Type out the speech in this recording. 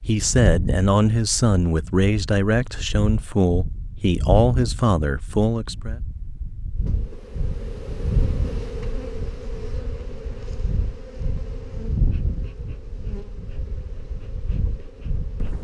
He said, and on his son with rays direct shone full, he all his Father full expressed.